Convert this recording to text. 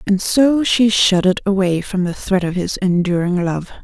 And so she shuddered away from the threat of his enduring love.